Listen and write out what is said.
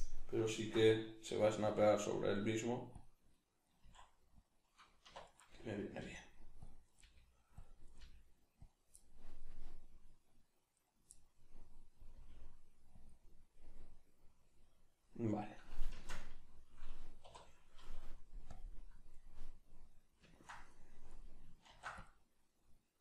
pero sí que se va a snapear sobre el mismo. Me viene bien. Vale.